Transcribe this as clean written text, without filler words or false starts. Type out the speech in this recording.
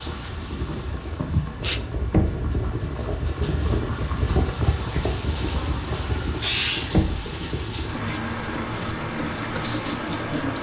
(no speech)